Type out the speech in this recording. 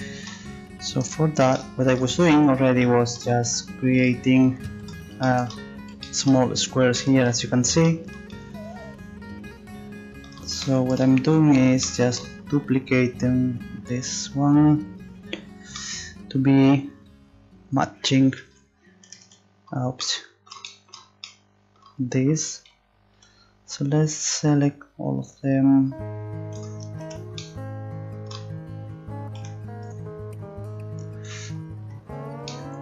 So for that, what I was doing already was just creating small squares here, as you can see. So what I'm doing is just duplicating this one to be matching this. So let's select all of them.